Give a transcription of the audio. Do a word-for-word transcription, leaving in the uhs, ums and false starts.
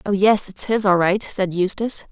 "Oh yes, it's his all right," said Eustace.